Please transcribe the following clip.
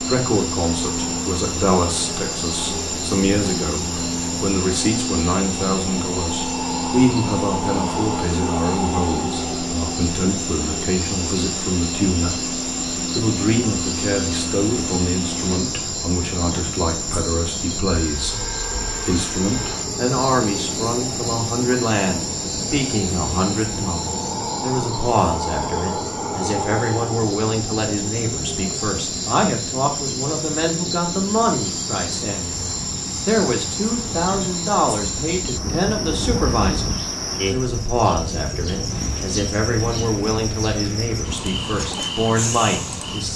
record concert was at Dallas, Texas, some years ago, when the receipts were $9,000. We who have our pianofortes in our own homes and are content with an occasional visit from the tuner, little dream of the care bestowed upon the instrument on which an artist like Paderewski plays. Instrument? An army sprung from 100 lands, speaking 100 tongues. There was applause after it, as if everyone were willing to let his neighbor speak first. I have talked with one of the men who got the money, cried Samuel. There was $2,000 paid to 10 of the supervisors. There was applause after it, as if everyone were willing to let his neighbor speak first. Born Mike,